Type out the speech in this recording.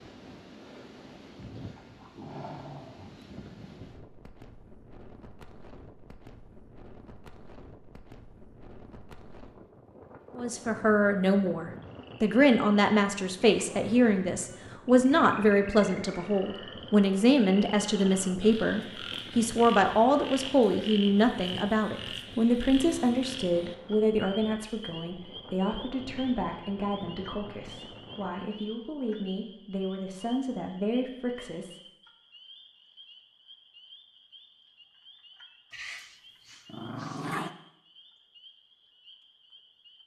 Was for her no more. The grin on that master's face at hearing this was not very pleasant to behold. When examined as to the missing paper, he swore by all that was holy he knew nothing about it. When the princess understood whither the Argonauts were going, they offered to turn back and guide them to Colchis. Why, if you will believe me, they were the sons of that very Phrixus